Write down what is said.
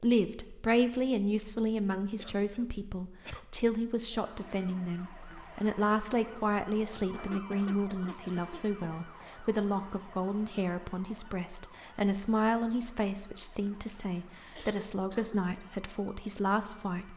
lived bravely and usefully among his chosen people till he was shot defending them, and at last lay quietly asleep in the green wilderness he loved so well, with a lock of golden hair upon his breast, and a smile on his face which seemed to say that as long as Night had fought his last fight